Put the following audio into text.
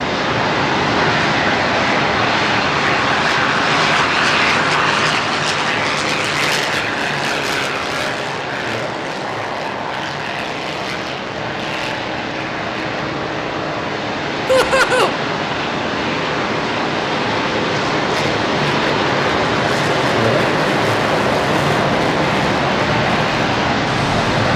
(no speech)